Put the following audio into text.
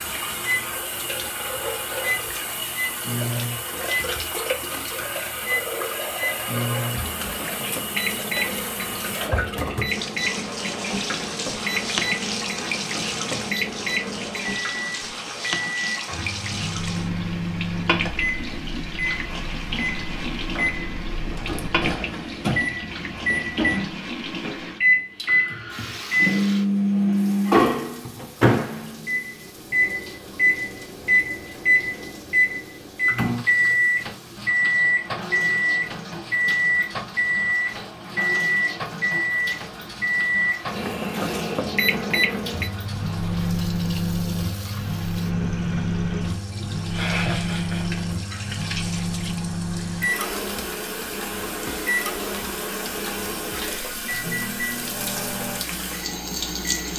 (no speech)